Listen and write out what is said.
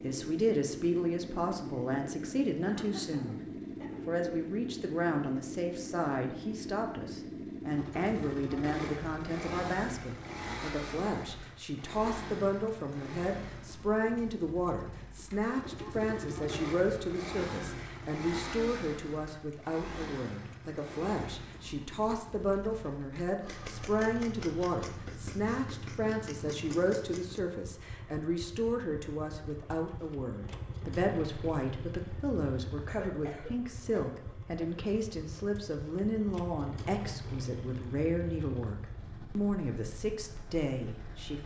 This we did as speedily as possible, and succeeded none too soon. For as we reached the ground on the safe side, he stopped us, and angrily demanded the contents of our basket. With a flash, she tossed the bundle from her head, sprang into the water, snatched Frances as she rose to the surface, and restored her to us without a word. Like a flash, she tossed the bundle from her head, sprang into the water, snatched Frances as she rose to the surface, and restored her to us without a word. The bed was white, but the pillows were covered with pink silk and encased in slips of linen lawn, exquisite with rare needlework. The morning of the 6th day, she